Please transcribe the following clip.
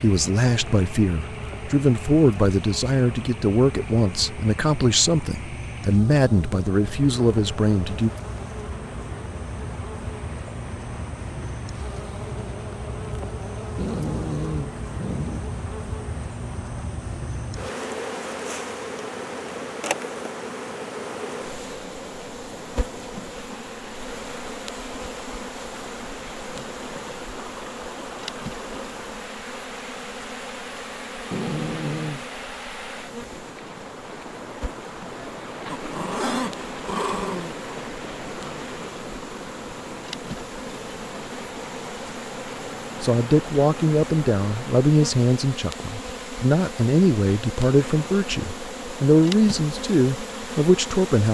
He was lashed by fear, driven forward by the desire to get to work at once and accomplish something, and maddened by the refusal of his brain to do. Saw Dick walking up and down, rubbing his hands and chuckling, not in any way departed from virtue, and there were reasons, too, of which Torpenhow